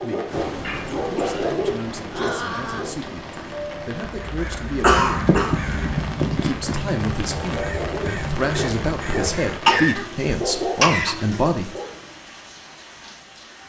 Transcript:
Use that germ suggesting as a supermarket, but have the courage to be a predator. He keeps time with his feet, thrashes about with his head, feet, hands, arms, and body.